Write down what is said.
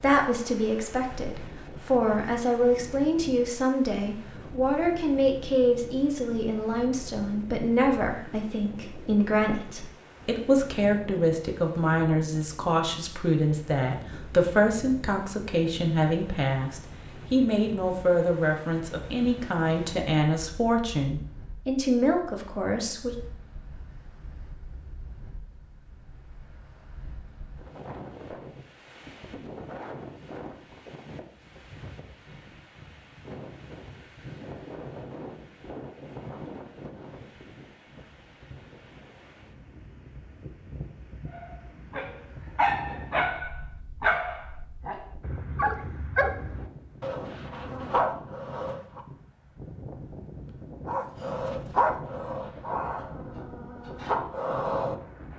That was to be expected, for, as I will explain to you some day, water can make caves easily in limestone, but never, I think, in granite. It was characteristic of Myners' cautious prudence that, the first intoxication having passed, he made no further reference of any kind to Anna's fortune. Into milk, of course, which